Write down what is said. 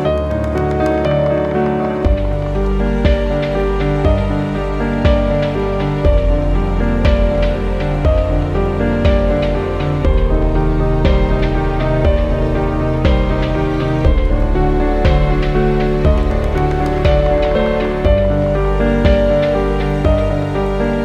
(no speech)